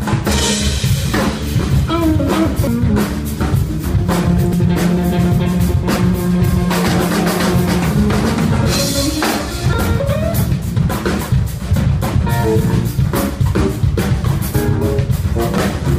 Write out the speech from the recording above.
(no speech)